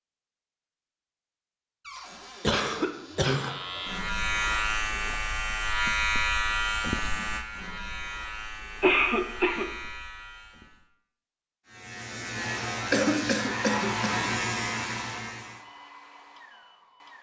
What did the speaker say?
(no speech)